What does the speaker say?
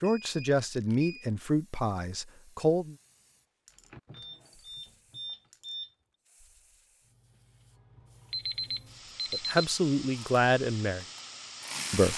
George suggested meat and fruit pies, cold. Absolutely glad and merry.